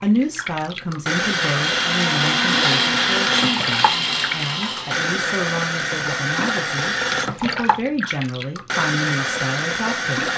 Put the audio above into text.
A new style comes into vogue every 9th and 10th or 12th century, and, at least so long as there was a novelty, people very generally find the new style attractive.